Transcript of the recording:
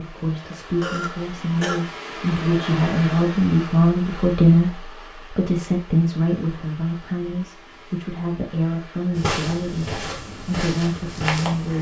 Of course, the speed universe and you, into which you had ardently longed before dinner, but to set things right with her life kindness, which would have the air of firm neutrality, and prevent her from running away